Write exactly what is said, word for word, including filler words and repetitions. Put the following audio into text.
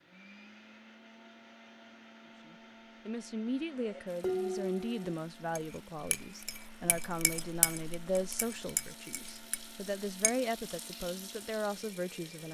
It must immediately occur that these are indeed the most valuable qualities, and are commonly denominated the social virtues, but that this very epithet supposes that there are also virtues of an